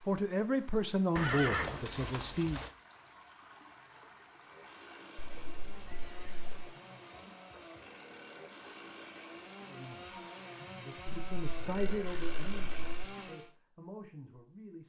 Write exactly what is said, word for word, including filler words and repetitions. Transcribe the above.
For to every person on board the Silver Steed, become excited over any emotions were really